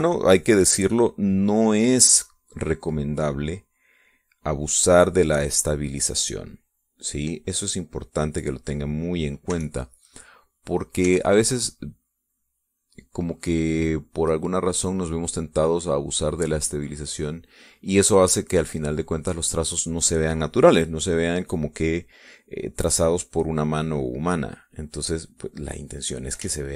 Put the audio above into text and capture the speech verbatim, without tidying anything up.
No, hay que decirlo, no es recomendable abusar de la estabilización, ¿sí? Eso es importante que lo tengan muy en cuenta, porque a veces como que por alguna razón nos vemos tentados a abusar de la estabilización y eso hace que al final de cuentas los trazos no se vean naturales, no se vean como que eh, trazados por una mano humana. Entonces pues, la intención es que se vea